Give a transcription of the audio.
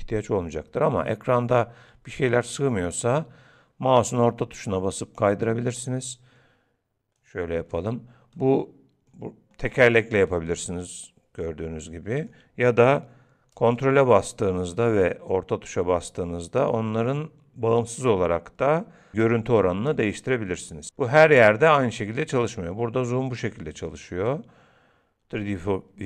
ihtiyaç olmayacaktır. Ama ekranda bir şeyler sığmıyorsa mouse'un orta tuşuna basıp kaydırabilirsiniz. Şöyle yapalım. Bu tekerlekle yapabilirsiniz gördüğünüz gibi. Ya da kontrole bastığınızda ve orta tuşa bastığınızda onların bağımsız olarak da görüntü oranını değiştirebilirsiniz. Bu her yerde aynı şekilde çalışmıyor. Burada zoom bu şekilde çalışıyor. 3D